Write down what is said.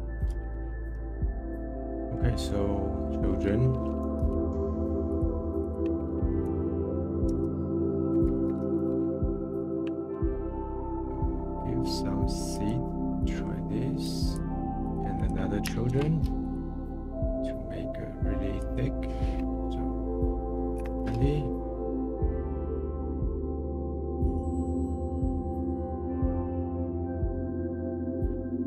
Okay, so children. Give some seed, try this, and another children to make it really thick. So ready?